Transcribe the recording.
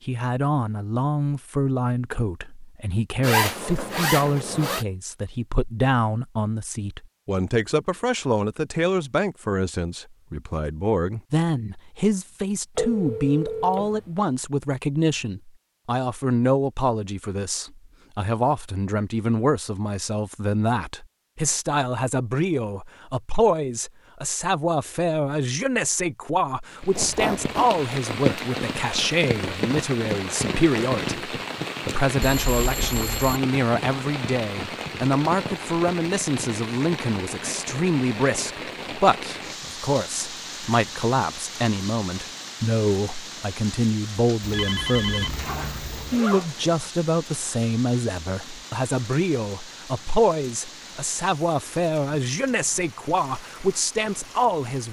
He had on a long fur-lined coat, and he carried a $50 suitcase that he put down on the seat. "One takes up a fresh loan at the Taylor's Bank, for instance," replied Borg. Then his face too beamed all at once with recognition. "I offer no apology for this. I have often dreamt even worse of myself than that. His style has a brio, a poise, a savoir-faire, a je ne sais quoi, which stamps all his work with the cachet of literary superiority." The presidential election was drawing nearer every day, and the market for reminiscences of Lincoln was extremely brisk, but, of course, might collapse any moment. "No," I continued boldly and firmly, "you look just about the same as ever. Has a brio, a poise, a savoir-faire, a je ne sais quoi, which stamps all his